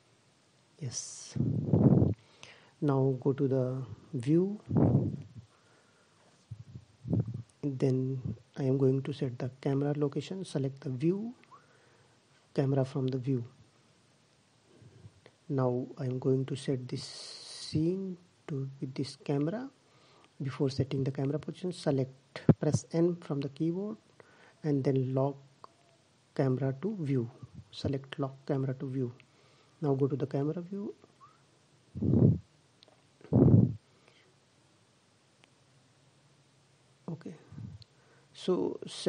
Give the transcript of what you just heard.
Yes. Now go to the view. Then I am going to set the camera location. Select the view, camera from the view. Now I am going to set this scene with this camera. Before setting the camera position, press N from the keyboard and then lock camera to view. Select lock camera to view. Now go to the camera view. Okay. So